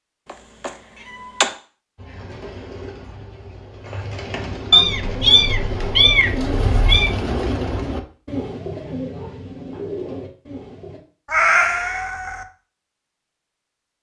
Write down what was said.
(no speech)